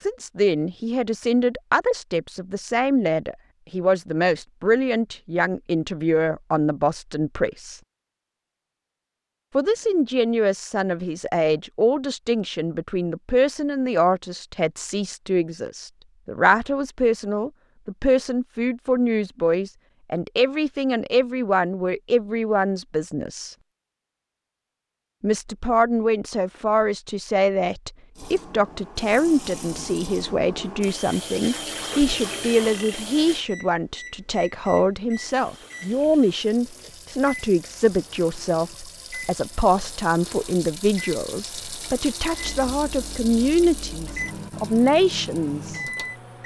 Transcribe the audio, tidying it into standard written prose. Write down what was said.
Since then, he had ascended other steps of the same ladder. He was the most brilliant young interviewer on the Boston press. For this ingenuous son of his age, all distinction between the person and the artist had ceased to exist. The writer was personal, the person food for newsboys, and everything and everyone were everyone's business. Mr. Pardon went so far as to say that if Dr. Tarrant didn't see his way to do something, he should feel as if he should want to take hold himself. Your mission is not to exhibit yourself as a pastime for individuals, but to touch the heart of communities, of nations.